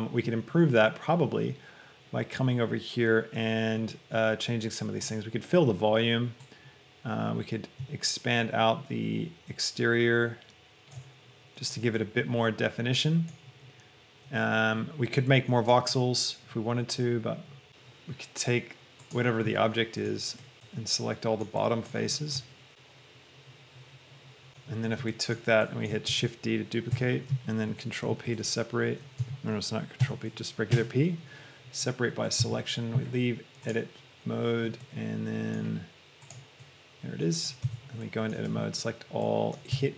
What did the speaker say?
We can improve that probably by coming over here and changing some of these things. We could fill the volume. We could expand out the exterior just to give it a bit more definition. We could make more voxels if we wanted to, but we could take whatever the object is and select all the bottom faces. And then if we took that and we hit Shift D to duplicate and then Control P to separate, no, it's not Control P, just regular P, separate by selection, we leave edit mode, and then there it is. And we go into edit mode, select all, hit